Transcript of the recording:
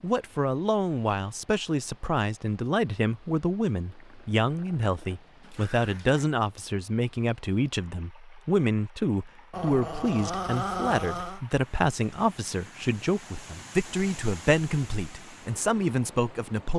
What for a long while specially surprised and delighted him were the women, young and healthy, without a dozen officers making up to each of them. Women, too, who were pleased and flattered that a passing officer should joke with them. Victory to have been complete, and some even spoke of Napoleon